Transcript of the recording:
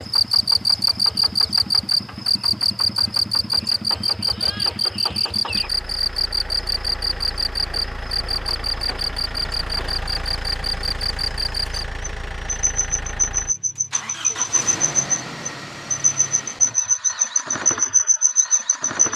(no speech)